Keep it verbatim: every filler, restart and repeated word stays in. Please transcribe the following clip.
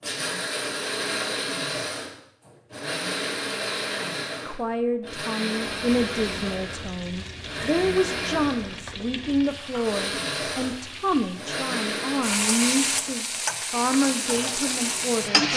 inquired Tommy in a dismal tone. There was Johnny sweeping the floor, and Tommy trying on a new suit. Farmer gave him an order